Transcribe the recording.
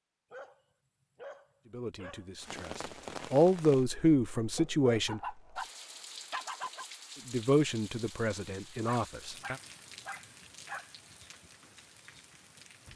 To this trust. All those who, from situation, devotion to the president in office.